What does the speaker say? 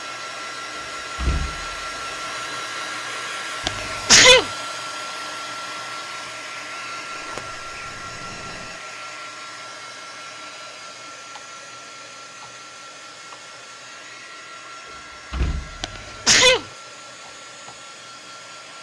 (no speech)